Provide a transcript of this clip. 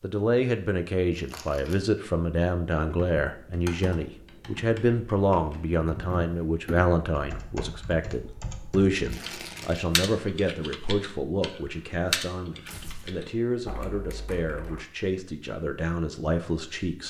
The delay had been occasioned by a visit from Madame Danglars and Eugénie, which had been prolonged beyond the time at which Valentine was expected. Lucian, I shall never forget the reproachful look which he cast on me, and the tears of utter despair which chased each other down his lifeless cheeks.